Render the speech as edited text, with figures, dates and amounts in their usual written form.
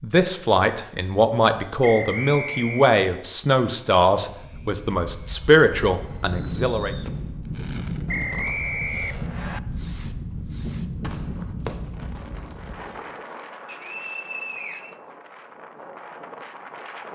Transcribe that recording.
This flight, in what might be called a Milky Way of snow stars, was the most spiritual and exhilarating.